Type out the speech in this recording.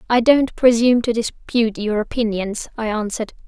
"I don't presume to dispute your opinions," I answered.